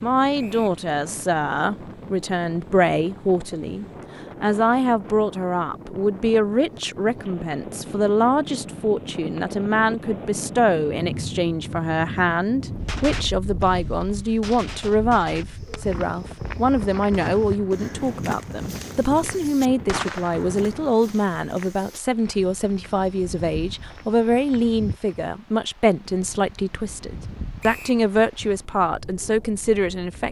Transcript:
"My daughter, sir," returned Bray haughtily, "as I have brought her up, would be a rich recompense for the largest fortune that a man could bestow in exchange for her hand." "Which of the bygones do you want to revive?" said Ralph. "One of them I know, or you wouldn't talk about them." The parson who made this reply was a little old man of about 70 or 75 years of age, of a very lean figure, much bent and slightly twisted. Acting a virtuous part, and so considerate and effective